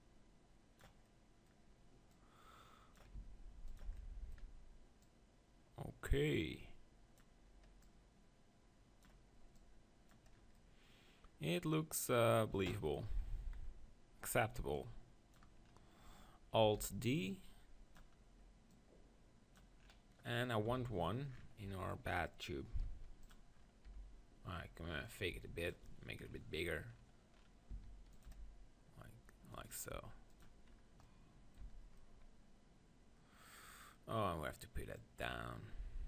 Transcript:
Okay. It looks believable, acceptable. Alt D, and I want one in our bad tube. I'm gonna fake it a bit, make it a bit bigger, like so. Oh, we have to put that down.